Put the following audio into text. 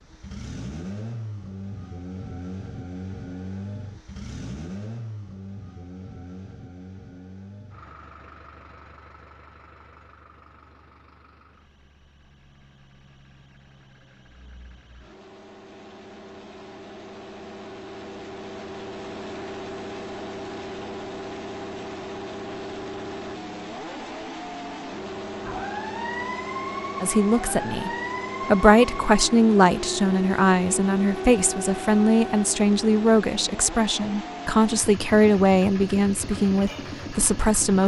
As he looks at me, a bright, questioning light shone in her eyes, and on her face was a friendly and strangely roguish expression. Consciously carried away and began speaking with the suppressed emotion